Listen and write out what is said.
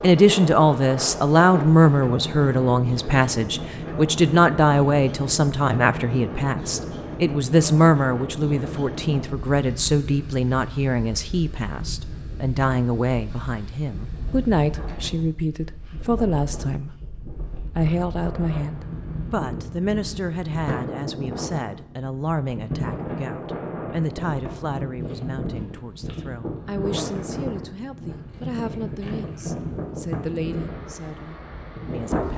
In addition to all this, a loud murmur was heard along his passage, which did not die away till some time after he had passed. It was this murmur which Louis XIV regretted so deeply not hearing as he passed, and dying away behind him. "Good night," she repeated, "for the last time." I held out my hand. But the minister had had, as we have said, an alarming attack of gout, and the tide of flattery was mounting towards the throne. "I wish sincerely to help thee, but I have not the means," said the lady, sadly. As I